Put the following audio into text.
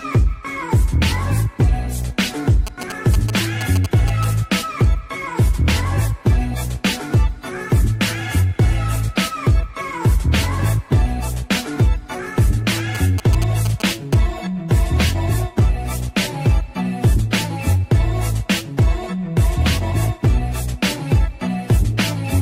(no speech)